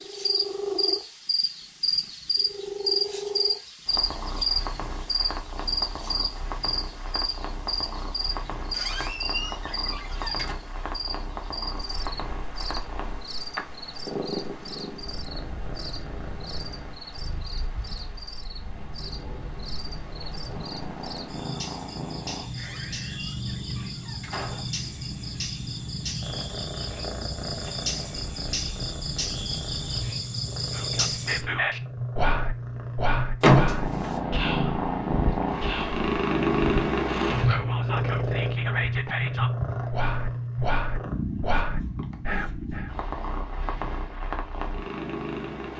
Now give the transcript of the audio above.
(no speech)